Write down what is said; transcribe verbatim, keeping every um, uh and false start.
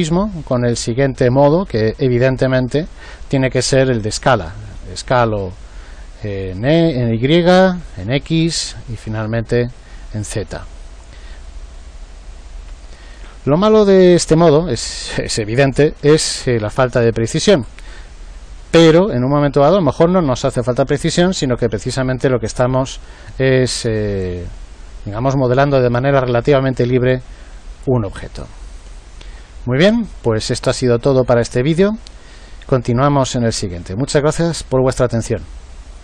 con el siguiente modo, que evidentemente tiene que ser el de escala. Escalo en, e, en Y, en X y finalmente en Z. Lo malo de este modo, es, es evidente, es eh, la falta de precisión. Pero en un momento dado a lo mejor no nos hace falta precisión, sino que precisamente lo que estamos es, eh, digamos, modelando de manera relativamente libre un objeto. Muy bien, pues esto ha sido todo para este vídeo. Continuamos en el siguiente. Muchas gracias por vuestra atención.